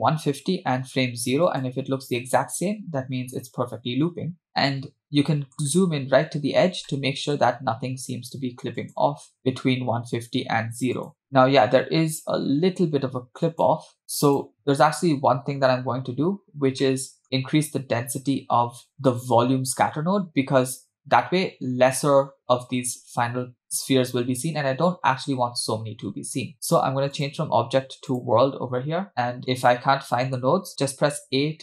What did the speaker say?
150 and frame 0, and if it looks the exact same, that means it's perfectly looping. And you can zoom in right to the edge to make sure that nothing seems to be clipping off between 150 and 0. Now, yeah, there is a little bit of a clip off. So there's actually one thing that I'm going to do, which is increase the density of the volume scatter node, because that way lesser of these final spheres will be seen, and I don't actually want so many to be seen. So I'm going to change from object to world over here, and if I can't find the nodes, just press A